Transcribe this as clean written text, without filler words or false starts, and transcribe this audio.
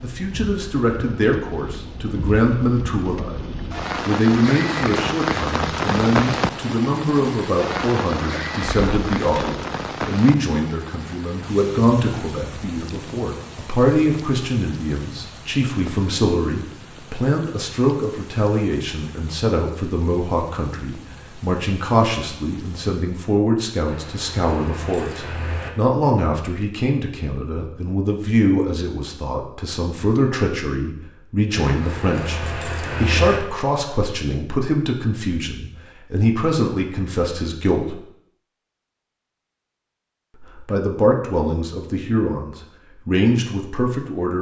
The fugitives directed their course to the Grand Manitoulin Island, where they remained for a short time, and then, to the number of about 400, descended the Ottawa, and rejoined their countrymen who had gone to Quebec the year before. A party of Christian Indians, chiefly from Sillery, planned a stroke of retaliation and set out for the Mohawk country, marching cautiously and sending forward scouts to scour the forest. Not long after, he came to Canada, and with a view, as it was thought, to some further treachery, rejoined the French. A sharp cross-questioning put him to confusion, and he presently confessed his guilt. By the bark dwellings of the Hurons, ranged with perfect order